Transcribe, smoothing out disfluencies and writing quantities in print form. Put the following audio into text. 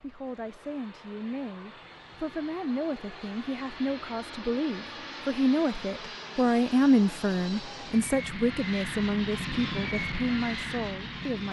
Behold, I say unto you, Nay. For if a man knoweth a thing, he hath no cause to believe, for he knoweth it. For I am infirm, and such wickedness among this people doth pain my soul.